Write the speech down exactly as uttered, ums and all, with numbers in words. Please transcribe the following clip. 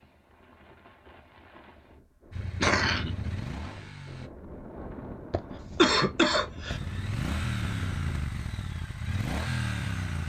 (no speech)